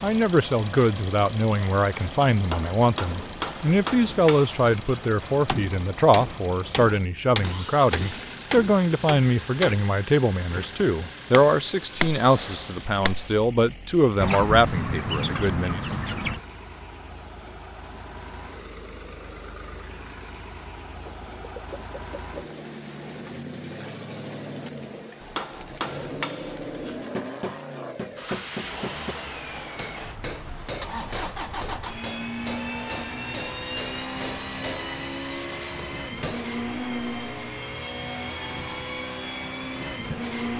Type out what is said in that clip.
I never sell goods without knowing where I can find them when I want them, and if these fellows try to put their forefeet in the trough or start any shoving and crowding, they're going to find me forgetting my table manners, too. There are 16 ounces to the pound still, but 2 of them are wrapping paper at a good minute.